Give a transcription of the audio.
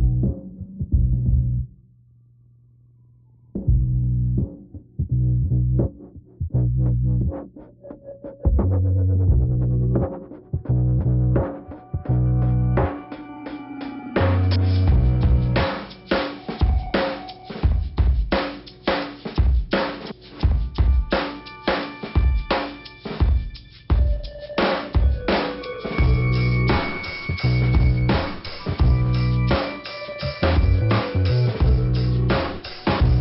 (no speech)